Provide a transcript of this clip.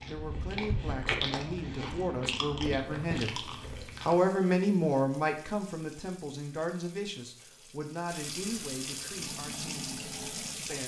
There were plenty of blacks on the lead to thwart us were we apprehended. However many more might come from the temples and gardens of Ishus would not in any way decrease our chances.